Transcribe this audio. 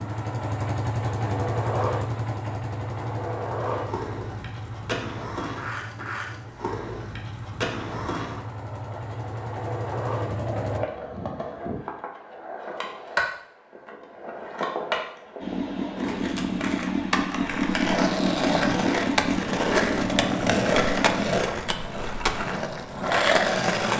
(no speech)